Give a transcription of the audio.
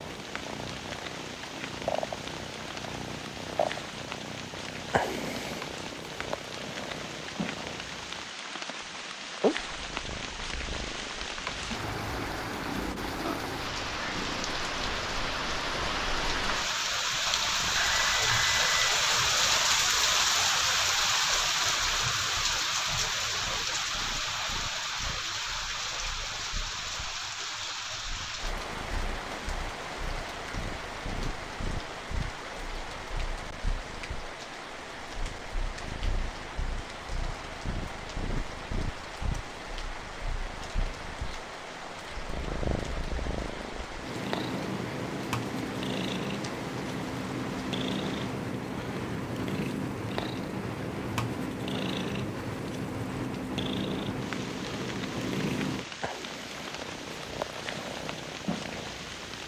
(no speech)